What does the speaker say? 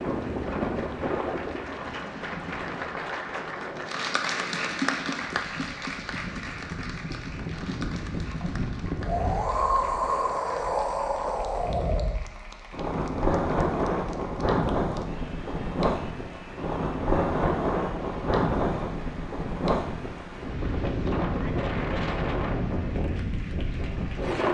(no speech)